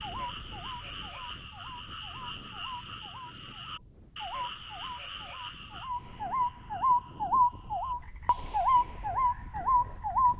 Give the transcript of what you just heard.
(no speech)